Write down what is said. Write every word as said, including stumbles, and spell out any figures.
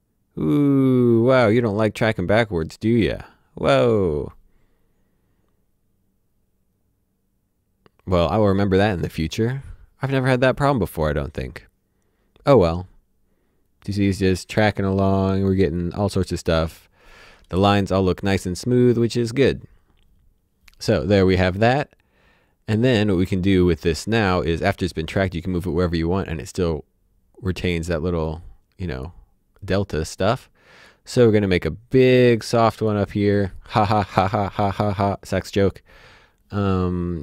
Ooh, wow, you don't like tracking backwards, do ya? Whoa. Well, I will remember that in the future. I've never had that problem before, I don't think. Oh well. D C's just tracking along. We're getting all sorts of stuff. The lines all look nice and smooth, which is good. So there we have that. And then what we can do with this now is after it's been tracked, you can move it wherever you want and it still retains that little, you know, delta stuff. So we're going to make a big soft one up here. Ha ha ha ha ha ha ha. Sex joke. Um,